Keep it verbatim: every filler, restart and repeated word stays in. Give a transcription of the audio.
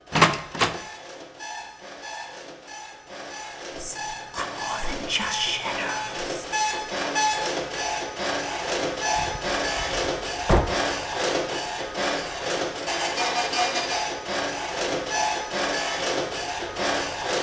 More than just shadows.